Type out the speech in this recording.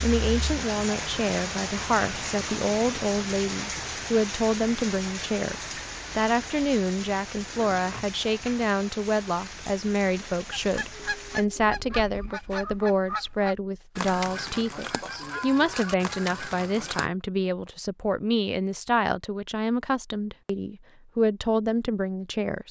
In the ancient walnut chair by the hearth sat the old lady who had told them to bring the chairs. That afternoon Jack and Flora had shaken down to wedlock as married folk should, and sat together before the board spread with the dolls' tea things. "You must have banked enough by this time to be able to support me in the style to which I am accustomed," who had told them to bring the chairs.